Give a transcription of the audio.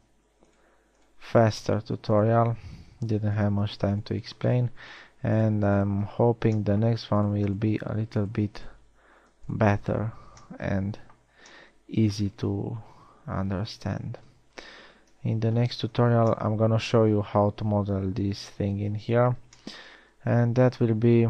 faster tutorial, didn't have much time to explain, and I'm hoping the next one will be a little bit better and easy to understand. In the next tutorial I'm gonna show you how to model this thing in here, and that will be